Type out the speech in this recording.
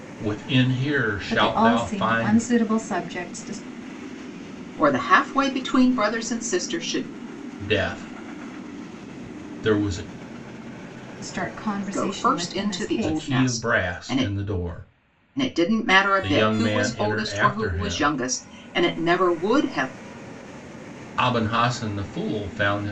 Within here shalt thou find unsuitable subjects or the halfway between brothers and sisters should death. There was a start conversation. Go first into the old key of brass in the door. And it didn't matter a bit who was oldest or who was youngest, and it never would have. Aben Hassan the fool found